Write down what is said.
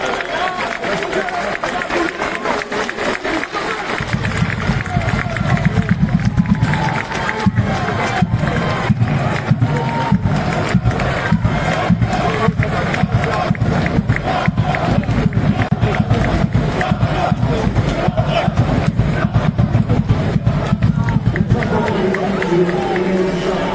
(no speech)